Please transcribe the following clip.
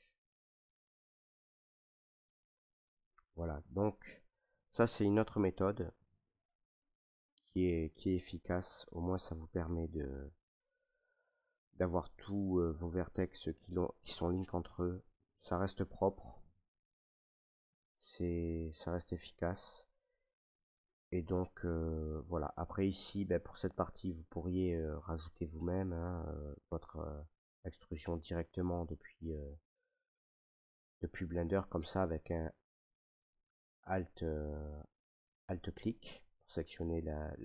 Voilà, donc ça c'est une autre méthode qui est efficace. Au moins ça vous permet d'avoir tous vos vertex qui sont link entre eux. Ça reste propre, ça reste efficace. Et donc voilà, après ici pour cette partie vous pourriez rajouter vous-même votre extrusion directement depuis Blender, comme ça, avec un Alt clic pour sectionner la